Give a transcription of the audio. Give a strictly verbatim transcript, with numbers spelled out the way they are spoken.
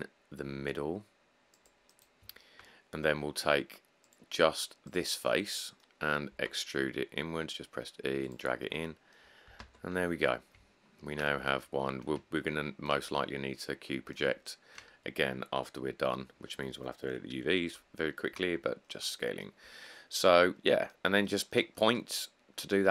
the middle, and then we'll take just this face and extrude it inwards. Just press E and drag it in, and there we go. We now have one. We're, we're going to most likely need to Q project again after we're done, which means we'll have to edit the U Vs very quickly, but just scaling. So yeah, and then just pick points to do that.